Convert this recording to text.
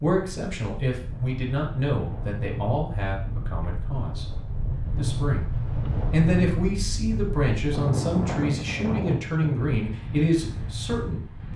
were exceptional if we did not know that they all have a common cause, the spring. And that if we see the branches on some trees shooting and turning green, it is certain